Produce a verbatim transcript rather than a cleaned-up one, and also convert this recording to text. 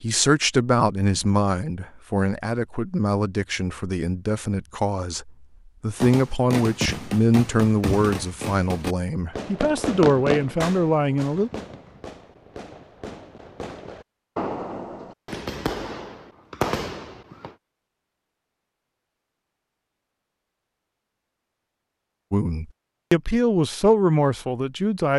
He searched about in his mind for an adequate malediction for the indefinite cause, the thing upon which men turn the words of final blame. He passed the doorway and found her lying in a little... wound. The appeal was so remorseful that Jude's eyes